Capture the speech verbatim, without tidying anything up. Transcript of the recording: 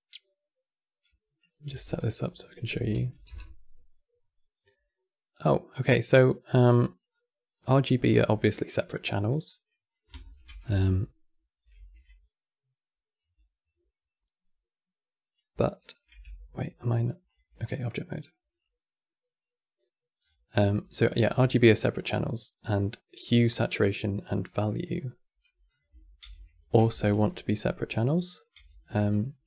Just set this up so I can show you. Oh, okay, so um, R G B are obviously separate channels. Um, but, wait, am I not? Okay, object mode. Um, so yeah, R G B are separate channels, and hue, saturation, and value also want to be separate channels. Um,